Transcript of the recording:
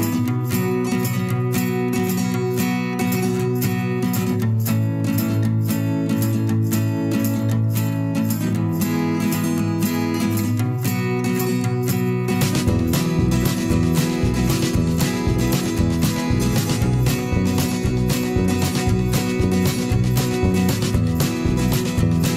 (no speech)